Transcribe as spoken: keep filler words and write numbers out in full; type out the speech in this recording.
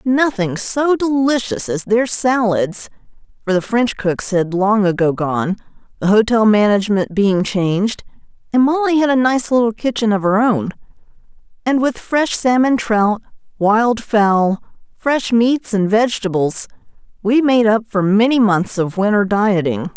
Nothing so delicious as their salads, for the French cooks had long ago gone, the hotel management being changed, and Molly had a nice little kitchen of her own. And with fresh salmon trout, wild fowl, fresh meats and vegetables, we made up for many months of winter dieting.